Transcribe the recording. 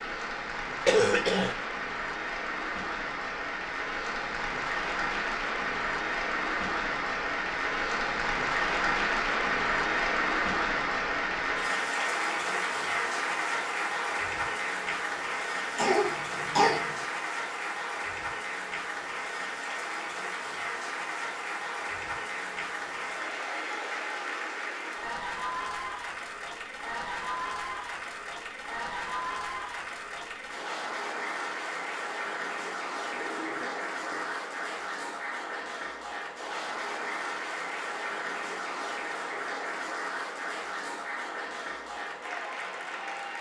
(no speech)